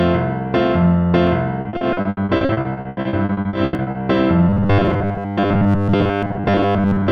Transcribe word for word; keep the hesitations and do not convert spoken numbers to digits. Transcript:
(no speech)